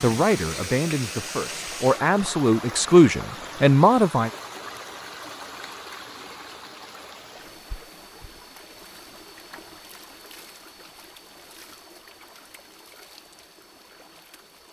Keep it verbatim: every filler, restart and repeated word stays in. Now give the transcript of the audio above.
The writer abandons the first, or absolute exclusion, and modifies